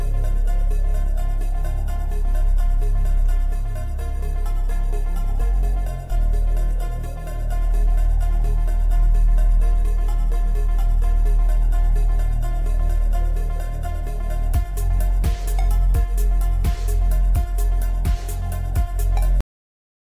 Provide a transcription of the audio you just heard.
(no speech)